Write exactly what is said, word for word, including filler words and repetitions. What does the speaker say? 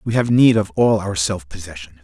We have need of all our self-possession.